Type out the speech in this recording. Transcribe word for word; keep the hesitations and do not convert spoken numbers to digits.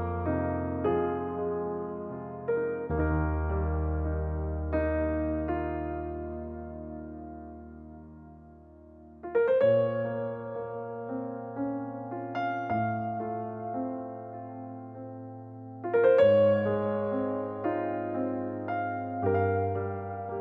(no speech)